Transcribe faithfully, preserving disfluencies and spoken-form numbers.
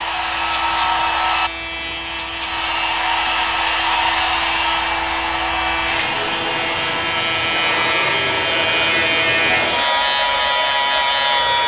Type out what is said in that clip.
(no speech)